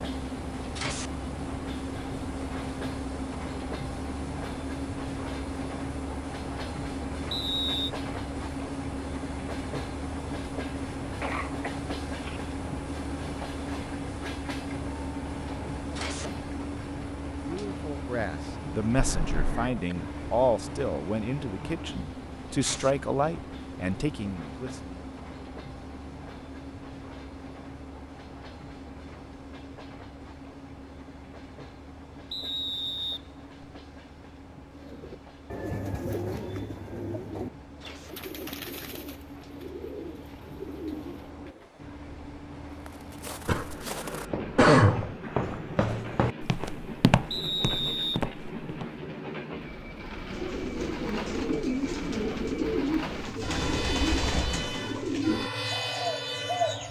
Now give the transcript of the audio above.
The messenger, finding all still, went into the kitchen to strike a light, and taking listen.